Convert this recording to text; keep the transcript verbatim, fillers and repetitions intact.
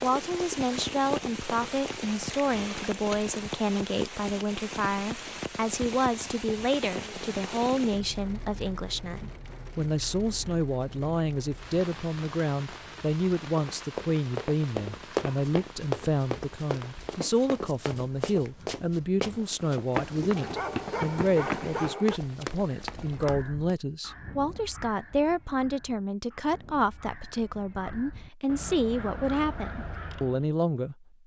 Walter was minstrel and prophet and historian to the boys of Canongate by the winter fire, as he was to be later to the whole nation of Englishmen. When they saw Snow White lying as if dead upon the ground, they knew at once the Queen had been there, and they looked and found the comb. He saw the coffin on the hill, and the beautiful Snow White within it, and read what was written upon it in golden letters. Walter Scott thereupon determined to cut off that particular button and see what would happen. Any longer,